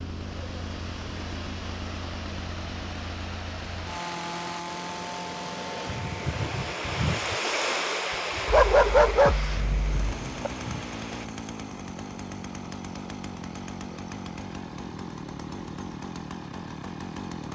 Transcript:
(no speech)